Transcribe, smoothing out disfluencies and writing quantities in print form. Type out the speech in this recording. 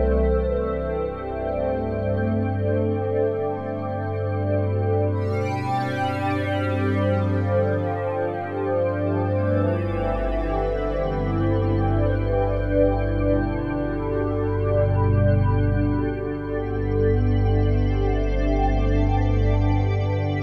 (no speech)